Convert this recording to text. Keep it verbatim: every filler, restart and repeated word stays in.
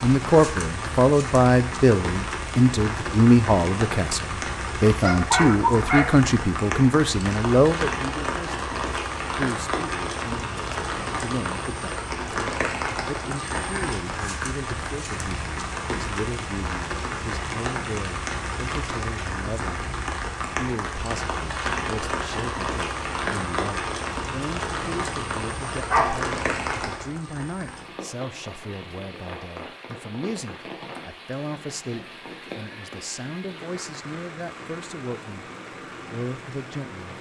and the corporal, followed by Billy, entered the gloomy hall of the castle. They found two or three country people conversing in a low but eager voice. To learn the fact. But infuriating him even to think of you, his little beauty, his own boy, entertaining and loving, being possibly towards the shameful thing in love. Then the case would be able to get to a dream by night, sell Sheffield ware by day, and from musing, I fell off asleep, and it was the sound of voices near that first awoke me, or of a gentler